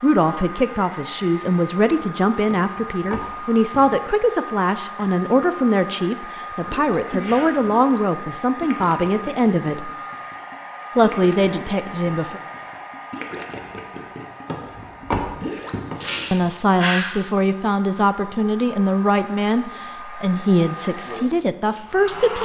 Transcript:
Rudolph had kicked off his shoes and was ready to jump in after Peter when he saw that, quick as a flash, on an order from their chief, the pirates had lowered a long rope with something bobbing at the end of it. Luckily, they detected him before he found his opportunity and the right man, and he had succeeded at the first attempt.